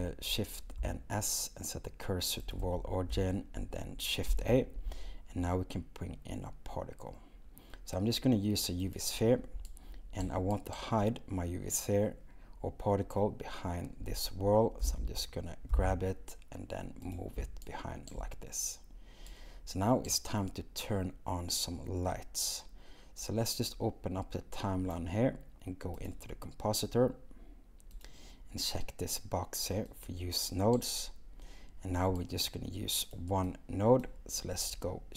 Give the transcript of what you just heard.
Shift and S and set the cursor to world origin, and then Shift A, and now we can bring in a particle. So I'm just going to use a UV sphere, and I want to hide my UV sphere or particle behind this world, so I'm just going to grab it and then move it behind like this. So now it's time to turn on some lights. So let's just open up the timeline here and go into the compositor and check this box here for use nodes. And now we're just going to use one node. So let's go